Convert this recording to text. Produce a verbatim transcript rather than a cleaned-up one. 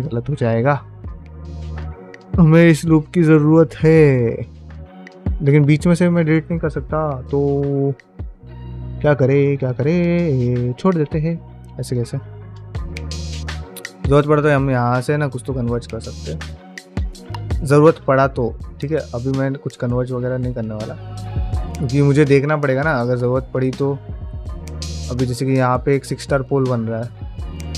गलत हो जाएगा। हमें इस लूप की ज़रूरत है, लेकिन बीच में से मैं डिलीट नहीं कर सकता, तो क्या करे क्या करे, छोड़ देते हैं। ऐसे कैसे ज़रूरत पड़ा तो हम यहाँ से ना कुछ तो कन्वर्ट कर सकते हैं, ज़रूरत पड़ा तो। ठीक है, अभी मैं कुछ कन्वर्ट वगैरह नहीं करने वाला, क्योंकि मुझे देखना पड़ेगा ना, अगर ज़रूरत पड़ी तो। अभी जैसे कि यहाँ पे एक सिक्स स्टार पोल बन रहा है,